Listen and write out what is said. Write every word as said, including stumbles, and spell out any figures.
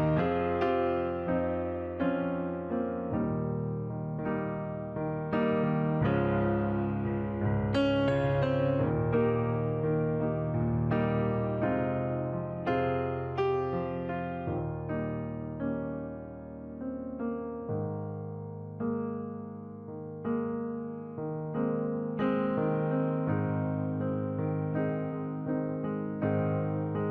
(no speech)